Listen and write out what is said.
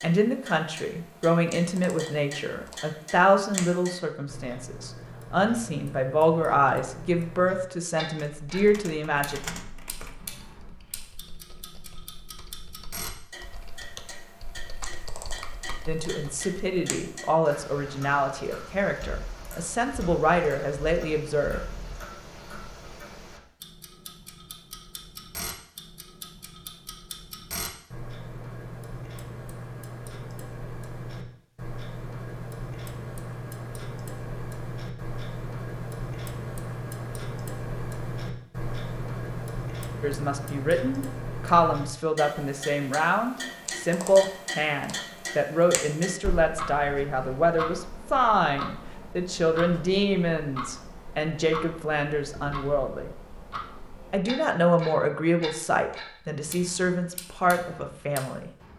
And in the country, growing intimate with nature, 1,000 little circumstances, unseen by vulgar eyes, give birth to sentiments dear to the imagination. Into insipidity, all its originality of character, a sensible writer has lately observed. Must be written, columns filled up in the same round, simple hand that wrote in Mr. Lett's diary how the weather was fine, the children demons, and Jacob Flanders unworldly. I do not know a more agreeable sight than to see servants part of a family,